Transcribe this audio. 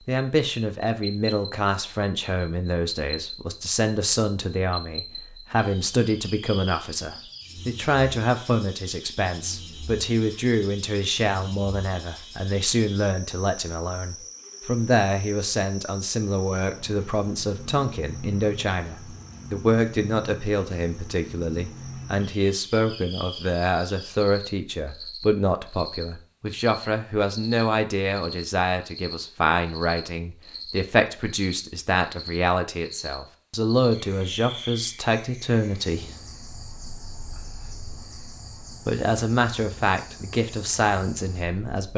The ambition of every middle-class French home in those days was to send a son to the army, have him study to become an officer. They tried to have fun at his expense, but he withdrew into his shell more than ever, and they soon learned to let him alone. From there he was sent on similar work to the province of Tonkin, Indochina. The work did not appeal to him particularly, and he is spoken of there as a thorough teacher, but not popular. With Joffre, who has no idea or desire to give us fine writing, the effect produced is that of reality itself. It's alluded to as Joffre's taciturnity. But as a matter of fact, the gift of silence in him, as